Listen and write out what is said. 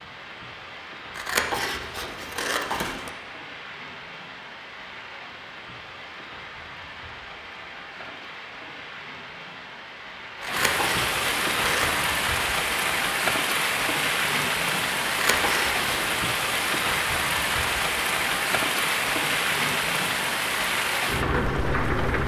(no speech)